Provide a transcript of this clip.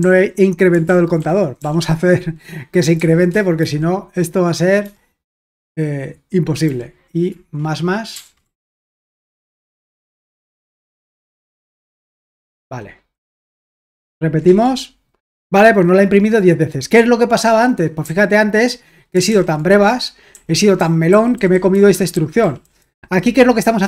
no he incrementado el contador. Vamos a hacer que se incremente porque si no esto va a ser imposible. Y más. Vale. Repetimos. Vale, pues no la he imprimido 10 veces. ¿Qué es lo que pasaba antes? Pues fíjate antes que he sido tan brevas, he sido tan melón que me he comido esta instrucción. Aquí, ¿qué es lo que estamos haciendo?